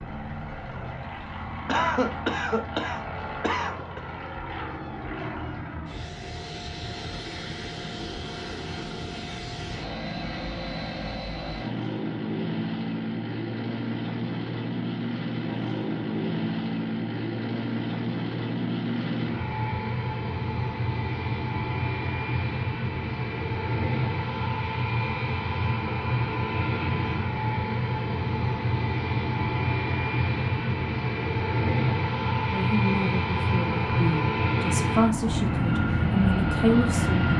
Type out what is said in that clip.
Fast as she could, and when the tail of Sue